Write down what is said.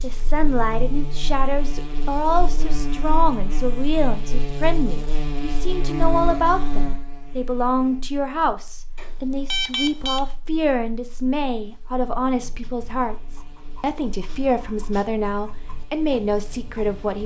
The sunlight and its shadows are all so strong and so real and so friendly. You seem to know all about them. They belong to your house, and they sweep all fear and dismay out of honest people's hearts." He had nothing to fear from his mother now, and made no secret of what he